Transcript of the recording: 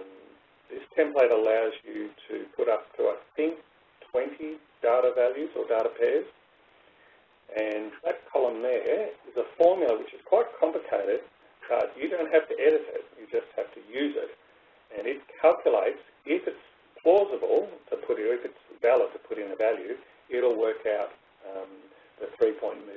This template allows you to put up to, I think, 20 data values or data pairs. And that column there is a formula which is quite complicated, but you don't have to edit it, you just have to use it. And it calculates, if it's plausible to put in, if it's valid to put in a value, it'll work out the 3-point